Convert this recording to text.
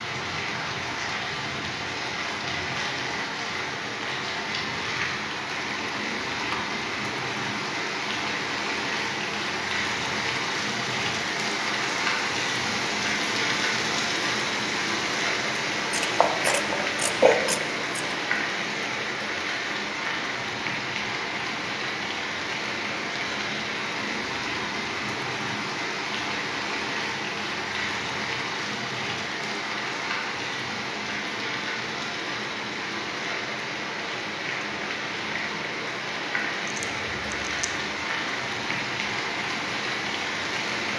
(no speech)